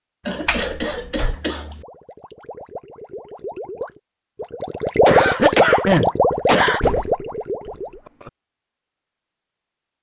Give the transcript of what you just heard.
(no speech)